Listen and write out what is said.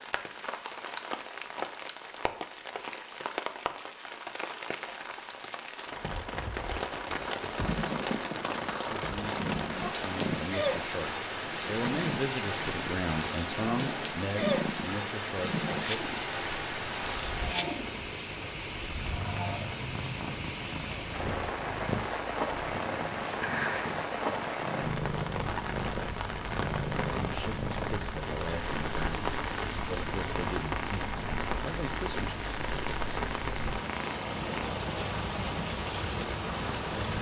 Mr. Shark. There were many visitors to the grounds, and Tom, Ned, and Mr. Shark were picnic. Tom shook his fist at the laughing crowd, but of course they didn't see him. Like on Christmas.